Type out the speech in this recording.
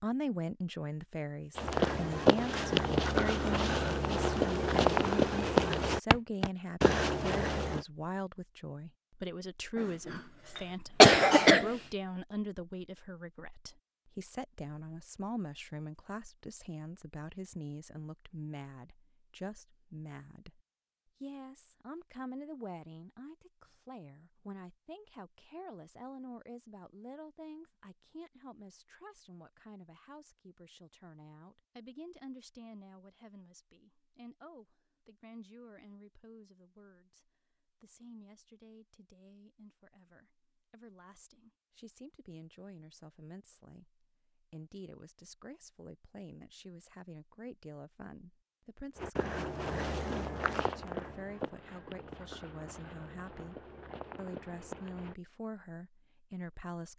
On they went and joined the fairies, and they danced and played fairy games, so gay and happy that Fairyfoot was wild with joy. But it was a truism, phantom. She broke down under the weight of her regret. He sat down on a small mushroom and clasped his hands about his knees and looked mad, just mad. Yes, I'm coming to the wedding, I declare. When I think how careless Eleanor is about little things, I can't help mistrusting what kind of a housekeeper she'll turn out. I begin to understand now what heaven must be. And the grandeur and repose of the words. The same yesterday, today, and forever. Everlasting. She seemed to be enjoying herself immensely. Indeed, it was disgracefully plain that she was having a great deal of fun. The princess could not tell Fairyfoot how grateful she was and how happy. Fully dressed, kneeling before her in her palace